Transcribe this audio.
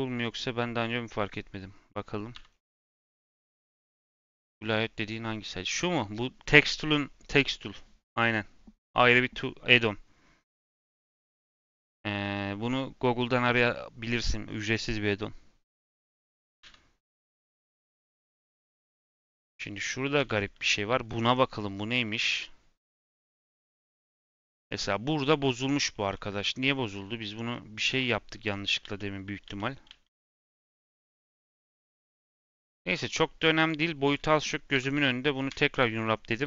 mu yoksa ben daha önce mi fark etmedim? Bakalım. Vilayet dediğin hangisi? Şu mu? Bu Textool. Aynen. Ayrı bir add-on. Bunu Google'dan arayabilirsin. Ücretsiz bir add-on. Şimdi şurada garip bir şey var. Buna bakalım. Bu neymiş? Mesela burada bozulmuş bu arkadaş. Niye bozuldu? Biz bunu bir şey yaptık yanlışlıkla demin büyük ihtimal. Neyse çok da önemli değil. Boyutu az çok gözümün önünde. Bunu tekrar unwrap dedim.